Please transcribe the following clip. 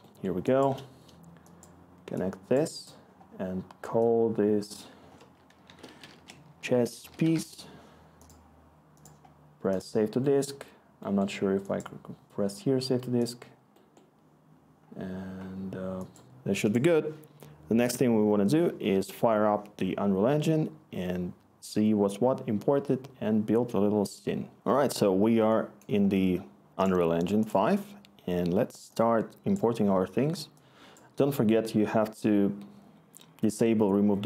Here we go. Connect this and call this chess piece. Press save to disk. I'm not sure if I could press here, save to disk. And that should be good. The next thing we want to do is fire up the Unreal Engine and see what's what, import it, and build a little scene. All right, so we are in the Unreal Engine 5, and let's start importing our things. Don't forget, you have to disable remove